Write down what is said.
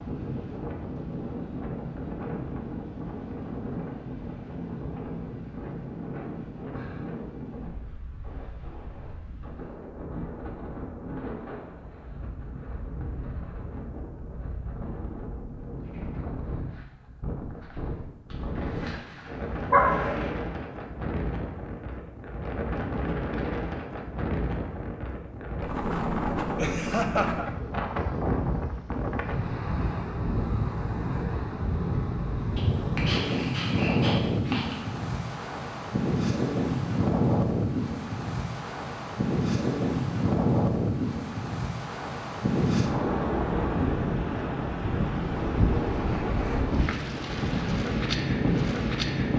(no speech)